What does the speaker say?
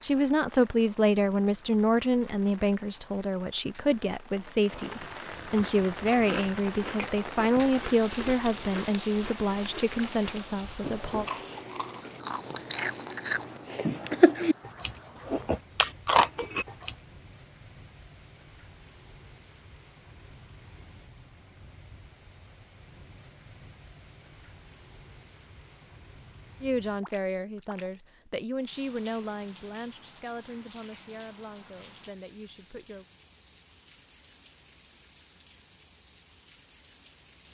She was not so pleased later when Mr. Norton and the bankers told her what she could get with safety, and she was very angry because they finally appealed to her husband and she was obliged to consent herself with a pulp. You, John Ferrier, he thundered, that you and she were now lying blanched skeletons upon the Sierra Blanco, then that you should put your